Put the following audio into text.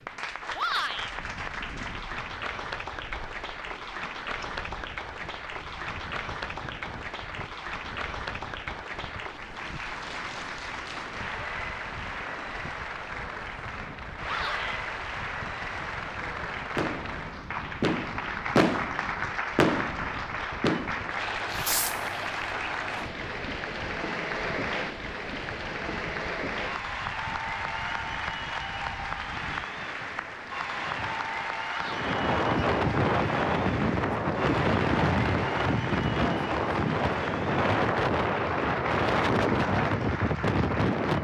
(no speech)